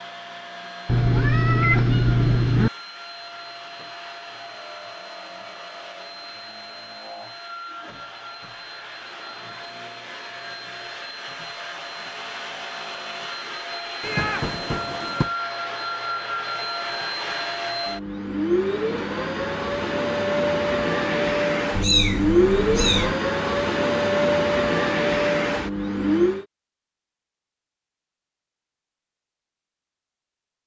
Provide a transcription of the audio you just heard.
(no speech)